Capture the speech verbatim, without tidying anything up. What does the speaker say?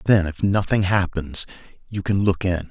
Then, if nothing happens, you can look in.